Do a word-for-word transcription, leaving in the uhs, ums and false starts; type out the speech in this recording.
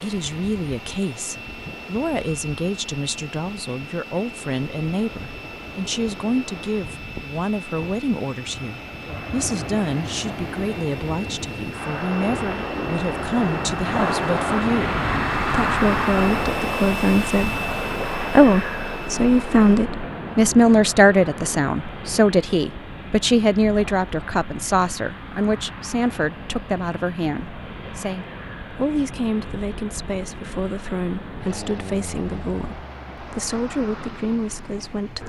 It is really a case. Laura is engaged to Mister Dalzell, your old friend and neighbor, and she is going to give one of her wedding orders here. Missus Dunn should be greatly obliged to you, for we never would have come to the house but for you. Patchwork Girl looked at the clover and said, "Oh, so you found it." Miss Milner started at the sound. So did he. But she had nearly dropped her cup and saucer, on which Sanford took them out of her hand, saying, All these came to the vacant space before the throne and stood facing the ruler. The soldier with the green whiskers went to the